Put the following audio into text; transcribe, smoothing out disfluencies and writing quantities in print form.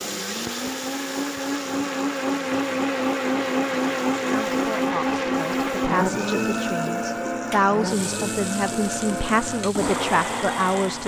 The passage of the trains. Thousands of them have been seen passing over the track for hours